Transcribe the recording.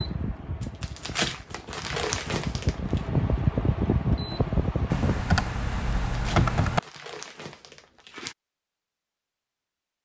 (no speech)